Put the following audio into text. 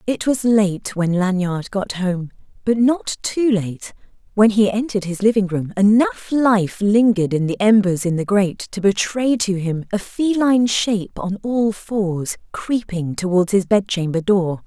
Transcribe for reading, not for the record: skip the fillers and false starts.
It was late when Lanyard got home, but not too late. When he entered his living room, enough life lingered in the embers in the grate to betray to him a feline shape on all fours, creeping towards his bedchamber door.